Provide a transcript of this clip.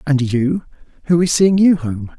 And you? Who is seeing you home?